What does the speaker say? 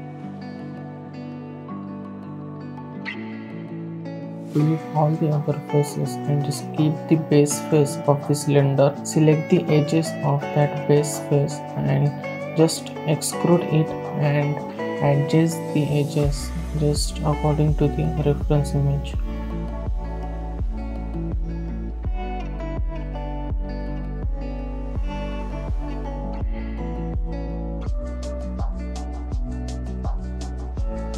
Leave all the other faces and just keep the base face of the cylinder. Select the edges of that base face and just extrude it and adjust the edges just according to the reference image.